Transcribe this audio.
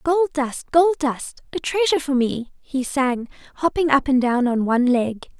Gold dust, a treasure for me," he sang, hopping up and down on one leg.